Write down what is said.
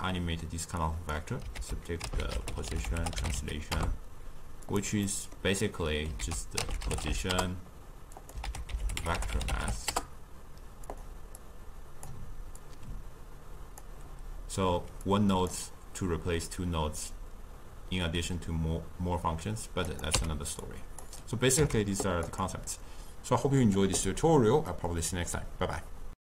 animate this kind of vector, subject position translation, which is basically just the position vector mass. So one node to replace two nodes in addition to more functions, but that's another story. So basically these are the concepts. So I hope you enjoyed this tutorial. I'll probably see you next time. Bye bye.